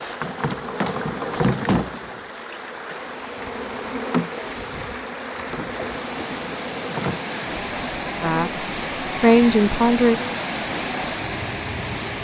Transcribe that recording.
Laughs, strange and pondering.